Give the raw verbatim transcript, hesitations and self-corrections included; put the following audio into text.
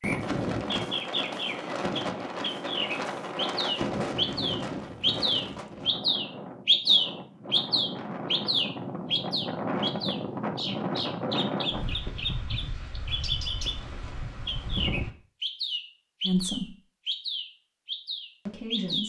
Handsome. Occasions.